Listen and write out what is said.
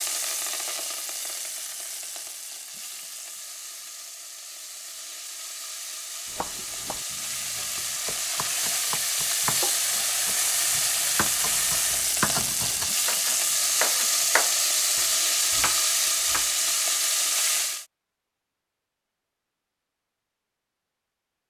(no speech)